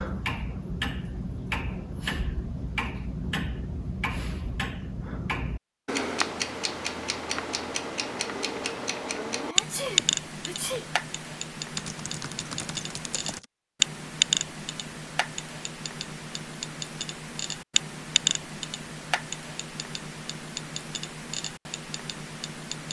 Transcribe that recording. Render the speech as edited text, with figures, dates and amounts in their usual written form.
(no speech)